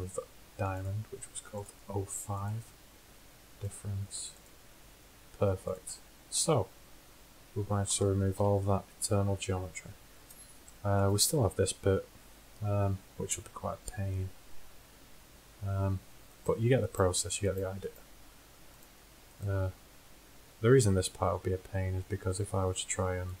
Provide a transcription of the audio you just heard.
of diamond, which was called 05. Difference. Perfect. So, we've managed to remove all of that internal geometry. We still have this bit, which will be quite a pain. But you get the process, you get the idea. The reason this part will be a pain is because if I were to try and